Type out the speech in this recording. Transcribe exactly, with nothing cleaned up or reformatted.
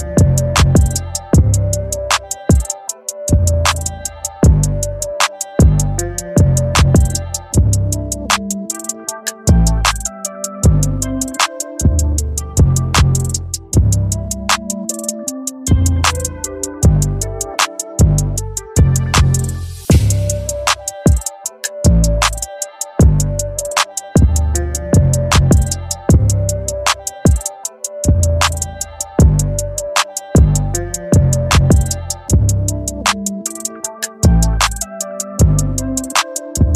(no speech)